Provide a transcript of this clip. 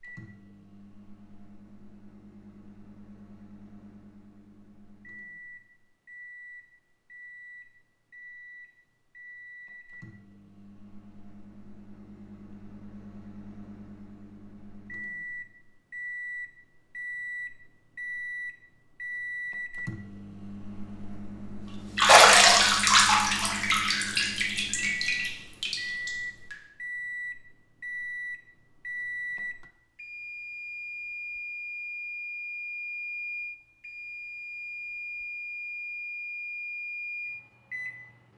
(no speech)